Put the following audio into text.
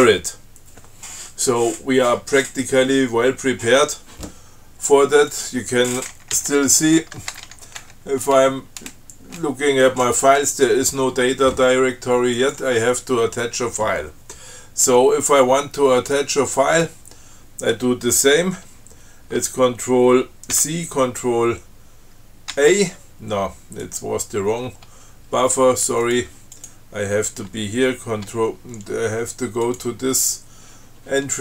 it. So we are practically well prepared for that. You can still see, if I'm looking at my files, there is no data directory yet. I have to attach a file. So if I want to attach a file, I do the same. It's Control C, Control A. No, it was the wrong buffer, sorry. I have to be here, I have to go to this entry